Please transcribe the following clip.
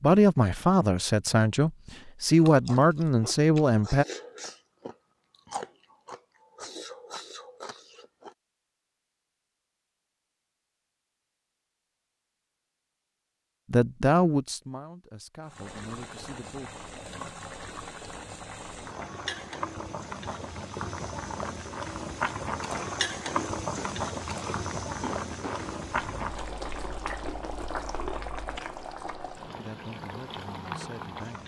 "Body of my father," said Sancho. "See what Martin and Sable and that thou wouldst mount a scaffold in order to see the book." That won't be working when you set the bank.